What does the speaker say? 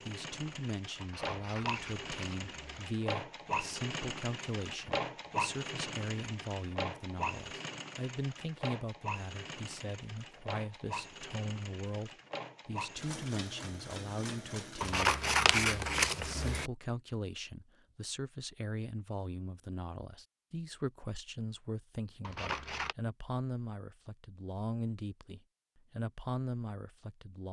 These two dimensions allow you to obtain, via a simple calculation, the surface area and volume of the Nautilus. I've been thinking about the matter, he said in the quietest tone in the world. These two dimensions allow you to obtain, via a simple calculation, the surface area and volume of the Nautilus. These were questions worth thinking about, and upon them I reflected long and deeply,